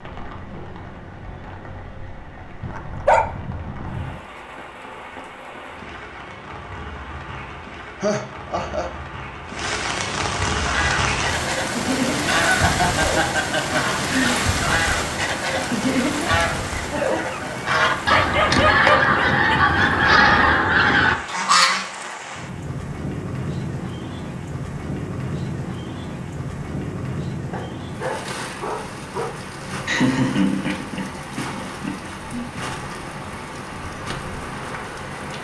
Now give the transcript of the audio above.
(no speech)